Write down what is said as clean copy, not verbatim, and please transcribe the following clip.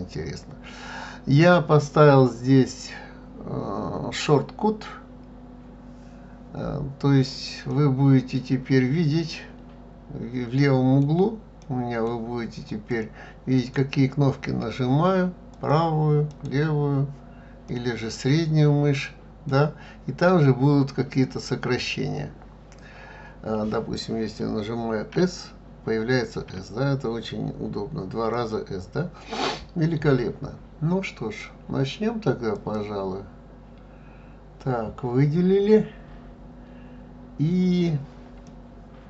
интересно. Я поставил здесь шорткут, то есть вы будете теперь видеть в левом углу, вы будете теперь видеть, какие кнопки нажимаю, правую, левую или же среднюю мышь, да, и там же будут какие-то сокращения. Допустим, если я нажимаю S, появляется S, да, это очень удобно, 2 раза S, да, великолепно. Ну что ж, начнем тогда, пожалуй. Так, выделили. И